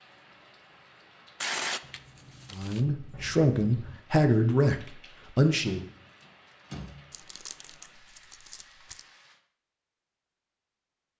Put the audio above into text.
One shrunken, haggard wreck, unshaped.